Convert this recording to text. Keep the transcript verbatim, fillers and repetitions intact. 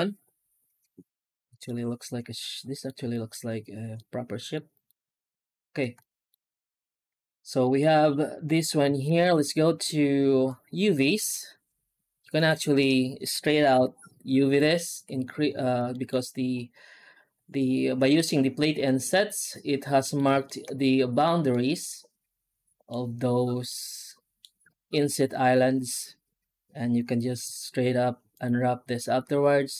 Actually looks like a sh this actually looks like a proper ship. Okay, so we have this one here. Let's go to U Vs. You can actually straight out U V this increase uh, because the the by using the plate end sets, it has marked the boundaries of those inset islands, and you can just straight up unwrap this afterwards.